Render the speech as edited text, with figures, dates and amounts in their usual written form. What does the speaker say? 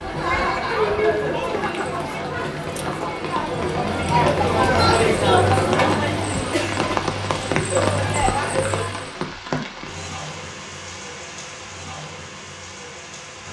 (no speech)